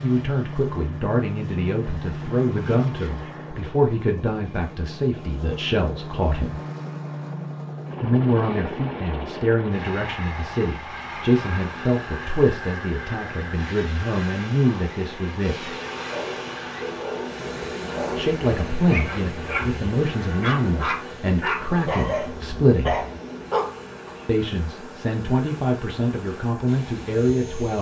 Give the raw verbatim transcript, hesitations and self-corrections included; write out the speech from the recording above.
He returned quickly, darting into the open to throw the gun to them. Before he could dive back to safety, the shells caught him. The men were on their feet now, staring in the direction of the city. Jason had felt the twist as the attack had been driven home and knew that this was it. Shaped like a plant, yet with the motions of an animal, and cracking, splitting. Stations, send twenty-five percent of your complement to Area twelve.